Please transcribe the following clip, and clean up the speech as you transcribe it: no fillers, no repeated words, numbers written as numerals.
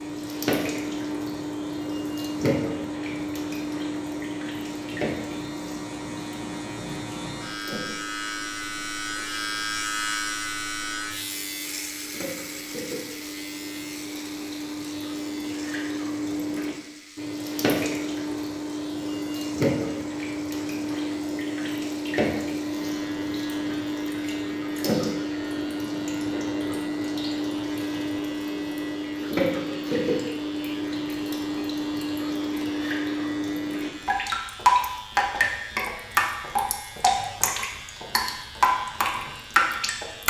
(no speech)